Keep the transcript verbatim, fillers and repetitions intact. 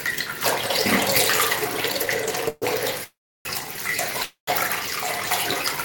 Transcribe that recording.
(no speech)